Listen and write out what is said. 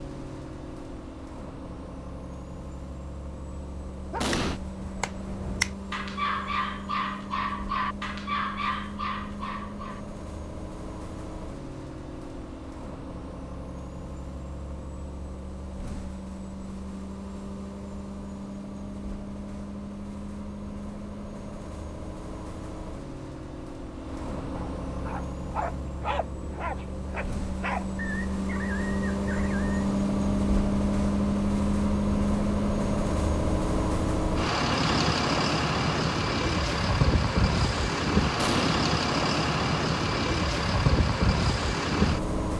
(no speech)